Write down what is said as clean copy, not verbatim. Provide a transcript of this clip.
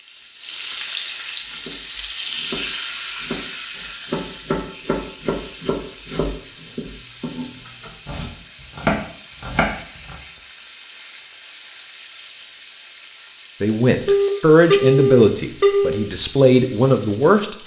They went courage and ability, but he displayed one of the worst